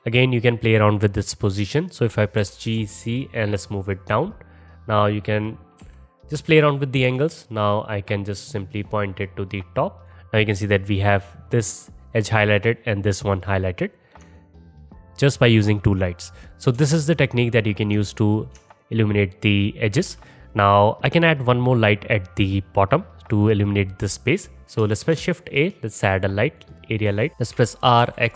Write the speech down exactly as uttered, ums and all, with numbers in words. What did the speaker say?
Again, you can play around with this position. So if I press G, C, and let's move it down. Now you can just play around with the angles. Now I can just simply point it to the top. Now you can see that we have this edge highlighted and this one highlighted just by using two lights. So this is the technique that you can use to illuminate the edges. Now I can add one more light at the bottom to illuminate this space. So let's press Shift A, let's add a light, area light. Let's press R, X,